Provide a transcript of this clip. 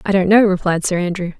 "I don't know," replied Sir Andrew.